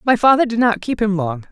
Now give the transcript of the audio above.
My father did not keep him long.